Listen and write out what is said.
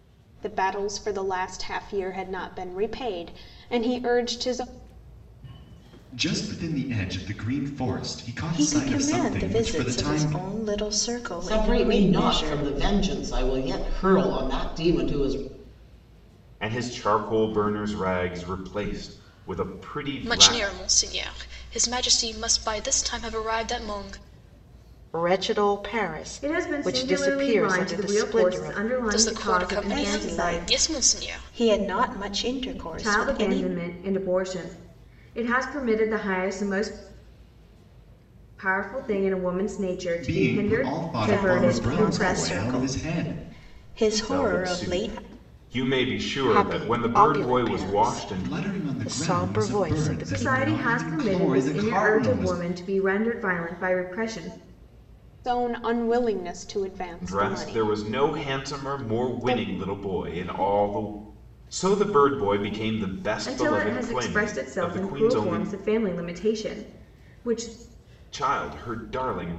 The battels for the last half year had not been repaid, and he urged his... Just within the edge of the green forest, he caught sight of something which for the time... His own little circle. Separate me not from the vengeance I will yet hurl on that demon who is... And his charcoal burner's rags replaced with a pretty... Much nearer, Monseigneur. His Majesty must by this time have arrived at Mons. Wretched old Paris, which disappears under the splendor of... Does the court accompany him? Yes, Monseigneur. He had not much intercourse with any... Child abandonment and abortion. It has permitted the highest and most powerful thing in a woman's nature to be hindered, perverted, and oppressed. His horror of late... You may be sure that when the bird boy was washed and fluttering on the somber voice of the society has permitted this inner urge of woman to be rendered violent by repression. His own unwillingness to advance the money. There was no handsomer, more winning little boy in all the... So the bird boy became the best beloved playmate of the Queen's only... forms of family limitation, which... Child, her darling